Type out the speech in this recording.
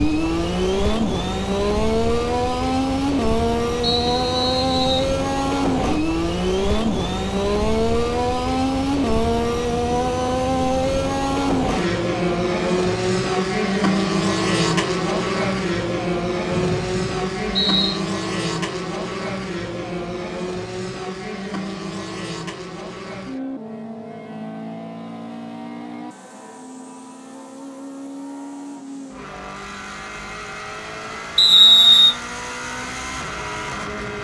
(no speech)